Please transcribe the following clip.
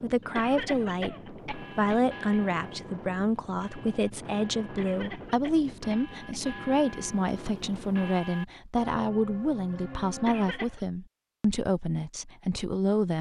With a cry of delight, Violet unwrapped the brown cloth with its edge of blue. I believed him, and so great is my affection for Noureddin that I would willingly pass my life with him. To open it, and to allow them